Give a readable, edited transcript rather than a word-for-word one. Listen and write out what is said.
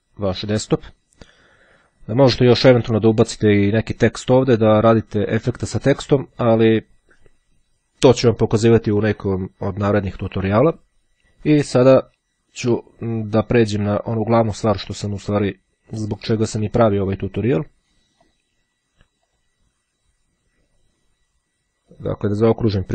vaš desktop. Da možete još eventualno da ubacite i neki tekst ovdje, da radite efekte sa tekstom, ali to ću vam pokazivati u nekom od narednih tutoriala. I sada ću da pređem na onu glavnu stvar što sam u stvari, zbog čega sam i pravio ovaj tutorial. Dakle, da zaokružim